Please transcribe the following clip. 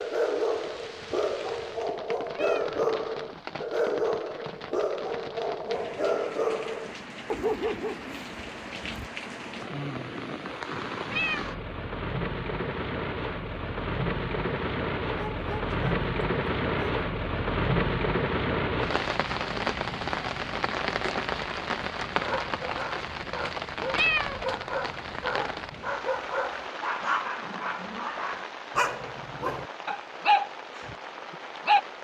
(no speech)